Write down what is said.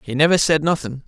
He never said nothing.